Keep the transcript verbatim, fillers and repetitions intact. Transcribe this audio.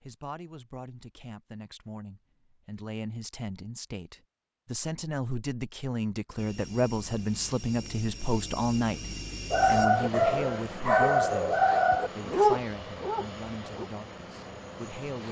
His body was brought into camp the next morning, and lay in his tent in state. The sentinel who did the killing declared that rebels had been slipping up to his post all night, and when he would hail with "Who goes there?" they would fire at him and run into the darkness. Would hail with